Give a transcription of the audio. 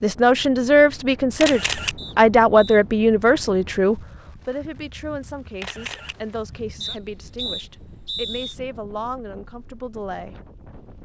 This notion deserves to be considered. I doubt whether it be universally true, but if it be true in some cases, and those cases can be distinguished, it may save a long and uncomfortable delay.